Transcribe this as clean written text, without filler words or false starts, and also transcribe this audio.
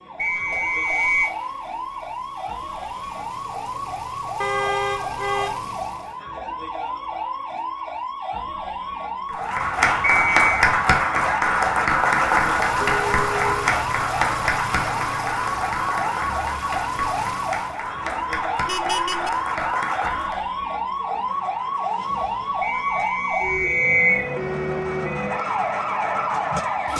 (no speech)